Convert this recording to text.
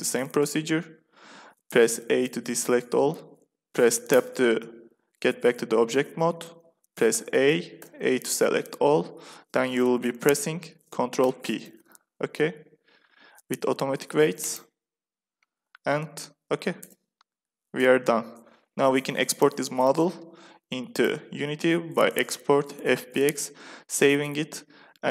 the same procedure. Press A to deselect all. Press tab to get back to the object mode. Press A to select all. Then you will be pressing Ctrl P. Okay, with automatic weights. And okay, we are done. Now we can export this model into Unity by export FBX, saving it